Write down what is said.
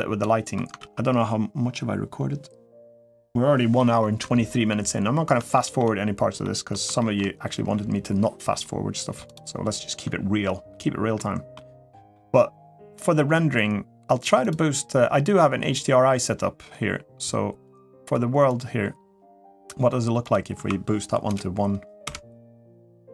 with the lighting. I don't know how much have I recorded. We're already 1 hour and 23 minutes in. I'm not going to fast forward any parts of this because some of you actually wanted me to not fast forward stuff. So let's just keep it real. Keep it real time. But for the rendering, I'll try to boost... I do have an HDRI setup here. So for the world here, what does it look like if we boost that one to 1?